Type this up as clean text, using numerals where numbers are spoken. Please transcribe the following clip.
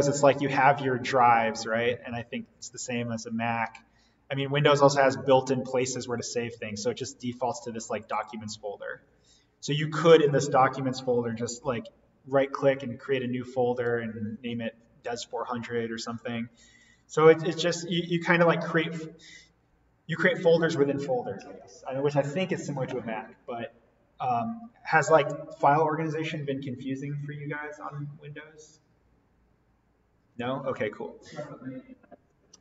it's like you have your drives, right? And I think it's the same as a Mac. I mean, Windows also has built-in places where to save things, so it just defaults to this like documents folder. So you could, in this documents folder, just like right-click and create a new folder and name it Des400 or something. So it's just you kind of like create folders within folders, I guess, which I think is similar to a Mac, but has like file organization been confusing for you guys on Windows? No? Okay, cool.